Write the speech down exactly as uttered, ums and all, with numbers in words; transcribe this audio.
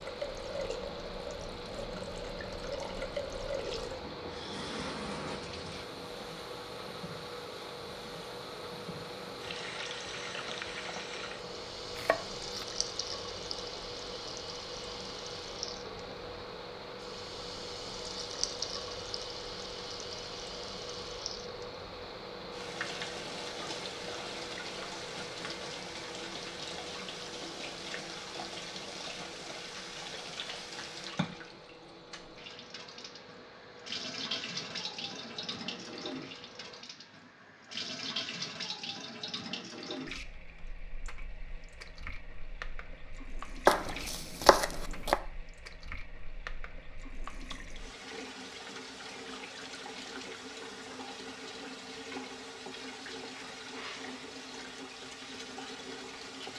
(no speech)